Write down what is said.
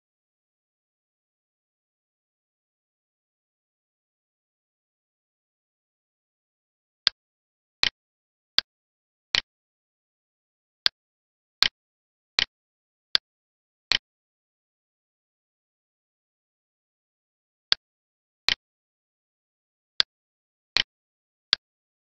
(no speech)